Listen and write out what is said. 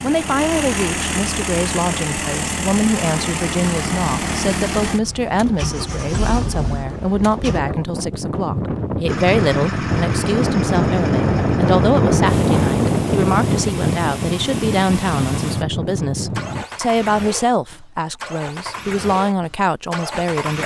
When they finally reached Mr. Gray's lodging place, the woman who answered Virginia's knock said that both Mr. and Mrs. Gray were out somewhere and would not be back until 6 o'clock. He ate very little and excused himself early, and although it was Saturday night, he remarked as he went out that he should be downtown on some special business. "Say about herself," asked Rose, who was lying on a couch almost buried under